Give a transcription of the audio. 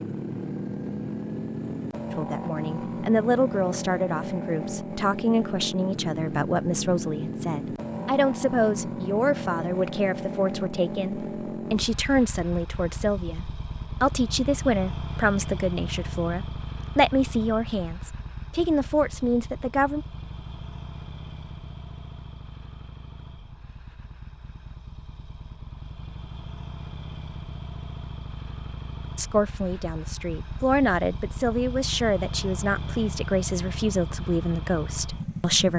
that morning, and the little girls started off in groups, talking and questioning each other about what Miss Rosalie had said. "I don't suppose your father would care if the forts were taken?" And she turned suddenly toward Sylvia. "I'll teach you this winter," promised the good-natured Flora. "Let me see your hands. Taking the forts means that the government..." scornfully down the street. Flora nodded, but Sylvia was sure that she was not pleased at Grace's refusal to believe in the ghost. While shivering